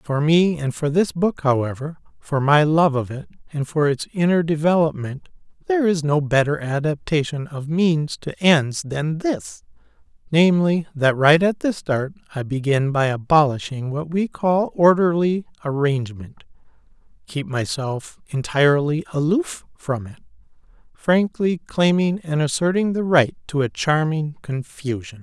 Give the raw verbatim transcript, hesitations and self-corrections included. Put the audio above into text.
For me and for this book, however, for my love of it, and for its inner development, there is no better adaptation of means to ends than this. Namely, that right at the start, I begin by abolishing what we call orderly arrangement. Keep myself entirely aloof from it, frankly claiming and asserting the right to a charming confusion.